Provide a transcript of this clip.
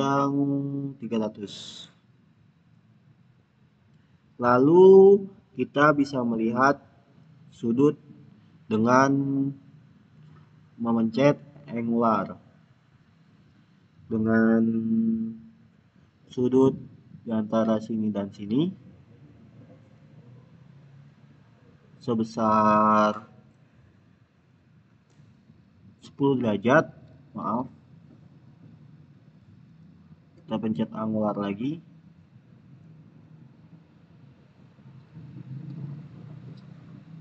300. Lalu kita bisa melihat sudut dengan memencet angular dengan sudut di antara sini dan sini sebesar 10 derajat. Maaf, kita pencet angular lagi.